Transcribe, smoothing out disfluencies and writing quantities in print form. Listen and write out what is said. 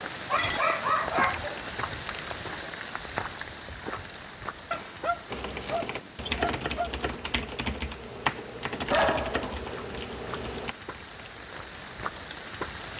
(no speech)